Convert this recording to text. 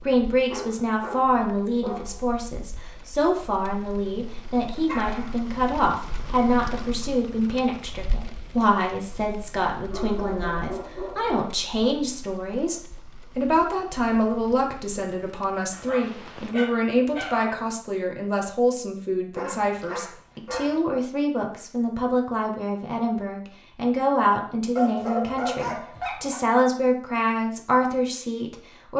Green Breeks was now far in the lead of his forces, so far in the lead that he might have been cut off, had not the pursued been panic stricken. "Why," said Scott with twinkling eyes, "I don't change stories." At about that time a little luck descended upon us three, and we were enabled to buy costlier and less wholesome food than ciphers, 2 or 3 books from the Public Library of Edinburgh, and go out into the neighbouring country, to Salisbury Crags, Arthur's Seat, or